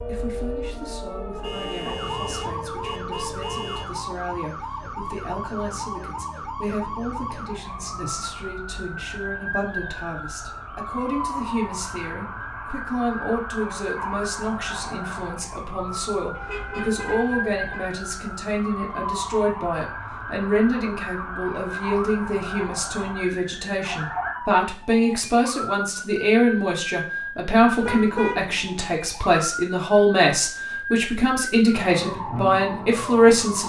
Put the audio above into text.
If we furnish the soil with ammonia and the phosphates which are indispensable to the Soralia with the alkali silicates, we have all the conditions necessary to ensure an abundant harvest. According to the humus theory, quicklime ought to exert the most noxious influence upon the soil because all organic matters contained in it are destroyed by it and rendered incapable of yielding their humus to a new vegetation. But, being exposed at once to the air and moisture, a powerful chemical action takes place in the whole mass, which becomes indicated by an efflorescence